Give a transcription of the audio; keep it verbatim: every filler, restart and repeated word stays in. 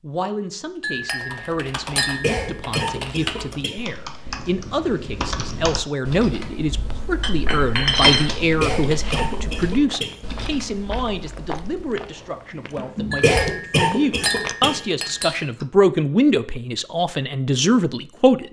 While in some cases inheritance may be looked upon as a gift to the heir, in other cases, elsewhere noted, it is partly earned by the heir who has helped to produce it. The case in mind is the deliberate destruction of wealth that might result from youth. Bastiat's discussion of the broken window pane is often and deservedly quoted.